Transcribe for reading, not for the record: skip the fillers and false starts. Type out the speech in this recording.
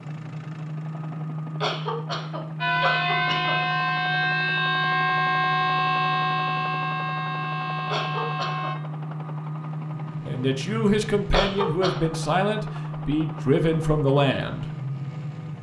And that you, his companion who have been silent, be driven from the land.